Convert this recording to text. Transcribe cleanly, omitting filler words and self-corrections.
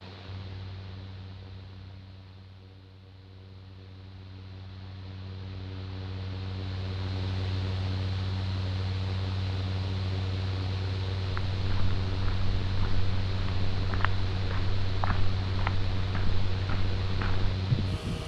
(no speech)